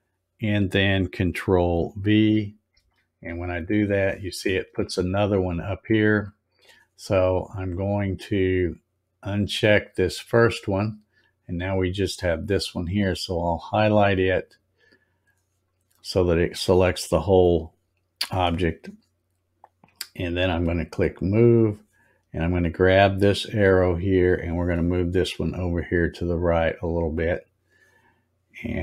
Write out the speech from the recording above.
and then Control V. And when I do that, you see it puts another one up here. So I'm going to uncheck this first one. And now we just have this one here. So I'll highlight it so that it selects the whole object. And then I'm going to click Move. And I'm going to grab this arrow here, and we're going to move this one over here to the right a little bit. And